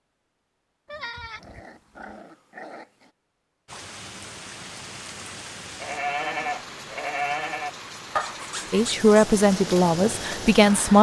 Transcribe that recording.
Who represented lovers began smiling.